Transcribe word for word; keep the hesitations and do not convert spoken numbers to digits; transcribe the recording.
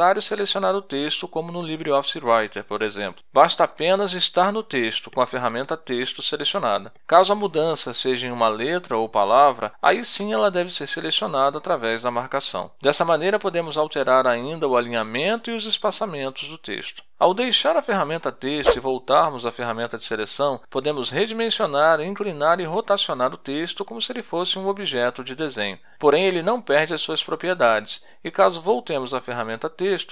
necessário selecionar o texto como no LibreOffice Writer, por exemplo. Basta apenas estar no texto com a ferramenta Texto selecionada. Caso a mudança seja em uma letra ou palavra, aí sim ela deve ser selecionada através da marcação. Dessa maneira, podemos alterar ainda o alinhamento e os espaçamentos do texto. Ao deixar a ferramenta Texto e voltarmos à ferramenta de seleção, podemos redimensionar, inclinar e rotacionar o texto como se ele fosse um objeto de desenho. Porém, ele não perde as suas propriedades, e caso voltemos à ferramenta Texto,